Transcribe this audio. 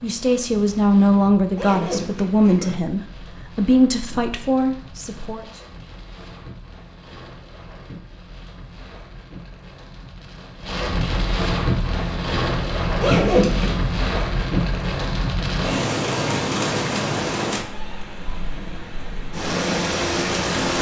Eustacia was now no longer the goddess, but the woman to him, a being to fight for, support.